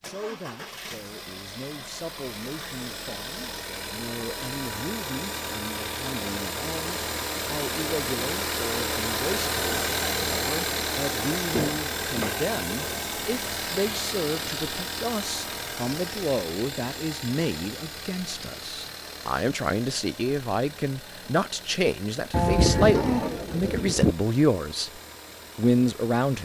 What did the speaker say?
so that there is no supple motion of thought, nor any movement in the handling of arms, how irregular or ungraceful, that we will condemn if they serve to protect us from the blow that is made against us. I am trying to see if I can not change that face slightly and make it resemble yours. Winds around him